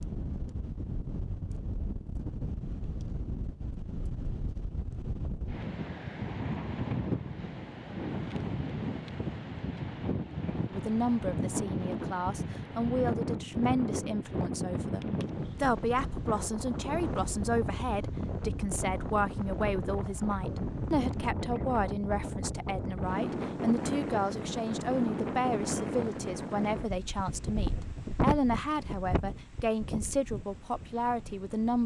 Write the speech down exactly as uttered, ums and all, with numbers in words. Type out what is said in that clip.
With a number of the senior class and wielded a tremendous influence over them. "There'll be apple blossoms and cherry blossoms overhead," Dickens said, working away with all his might. Edna had kept her word in reference to Edna Wright, and the two girls exchanged only the barest civilities whenever they chanced to meet. Eleanor had, however, gained considerable popularity with a number